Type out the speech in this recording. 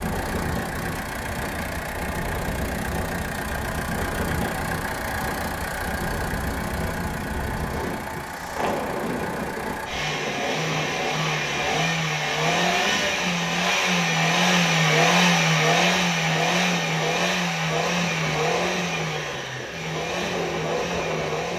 (no speech)